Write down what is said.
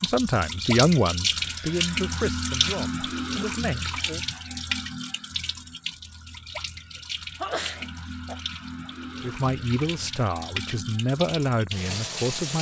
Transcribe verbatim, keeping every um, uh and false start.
Sometimes the young ones begin to frisk and romp, and at length with my evil star, which has never allowed me in the course of my